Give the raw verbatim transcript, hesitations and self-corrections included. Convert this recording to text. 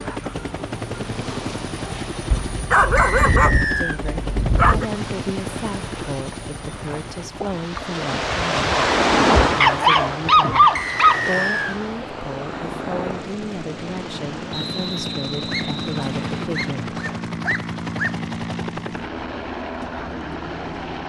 Danger. Madame will be a south pole if the current is flowing from left to right, or a north pole if flowing in the other direction, as illustrated at the right of the figure.